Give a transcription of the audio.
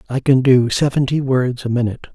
I can do 70 words a minute.